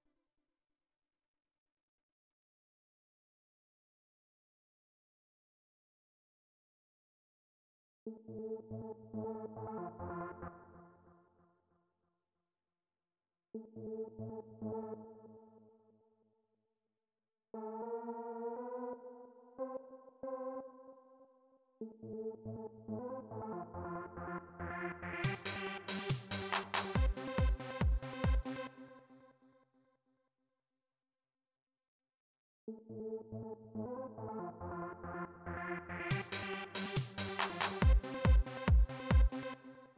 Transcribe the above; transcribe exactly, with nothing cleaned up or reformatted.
(no speech)